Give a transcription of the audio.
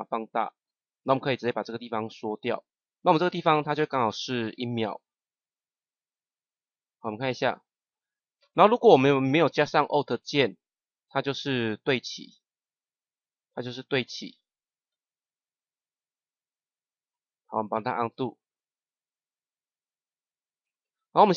放大，那我们可以直接把这个地方缩掉。那我们这个地方它就刚好是1秒。好，我们看一下。然后如果我们没有加上 Alt 键，它就是对齐，好，我们把它 undo。然后我们